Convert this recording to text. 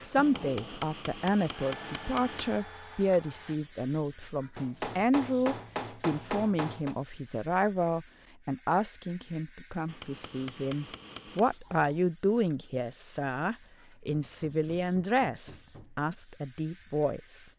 Some days after Anatole's departure, Pierre received a note from Prince Andrew informing him of his arrival and asking him to come to see him. "What are you doing here, sir, in civilian dress?" asked a deep voice.